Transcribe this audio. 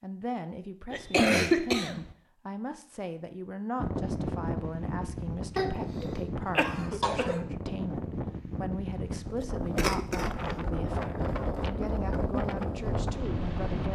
And then, if you press me for your opinion, I must say that you were not justifiable in asking Mr. Peck to take part in the social entertainment, when we had explicitly dropped that part of the affair. Forgetting after going out of church too, my brother